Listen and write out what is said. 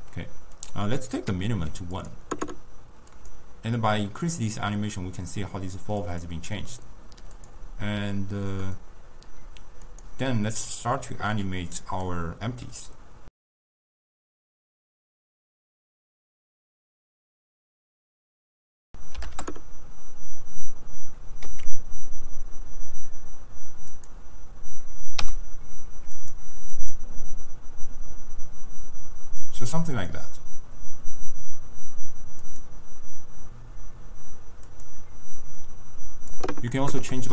Okay, let's take the minimum to 1. And by increasing this animation, we can see how this valve has been changed. And then let's start to animate our empties. So something like that. You can also change